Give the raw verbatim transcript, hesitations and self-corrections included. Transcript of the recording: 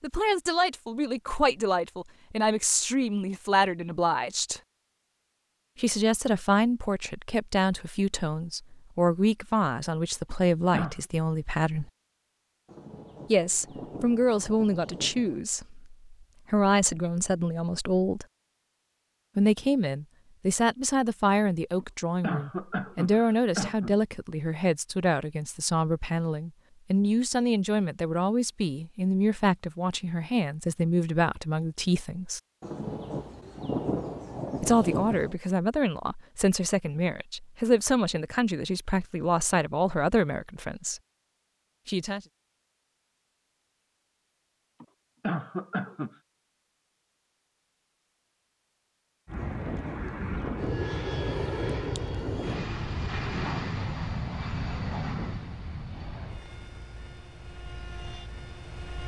The plan's delightful, really quite delightful, and I'm extremely flattered and obliged. She suggested a fine portrait kept down to a few tones, or a Greek vase on which the play of light is the only pattern. Yes, from girls who only got to choose. Her eyes had grown suddenly almost old. When they came in, they sat beside the fire in the oak drawing-room, and Darrow noticed how delicately her head stood out against the sombre paneling, and mused on the enjoyment there would always be in the mere fact of watching her hands as they moved about among the tea-things. It's all the odder because my mother-in-law, since her second marriage, has lived so much in the country that she's practically lost sight of all her other American friends. She attaches...